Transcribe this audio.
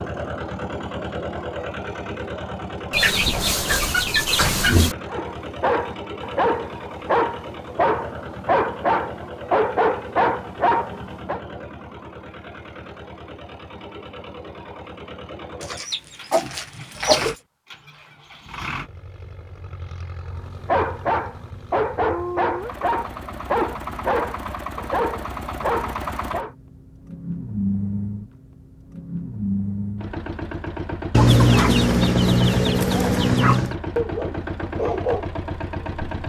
(no speech)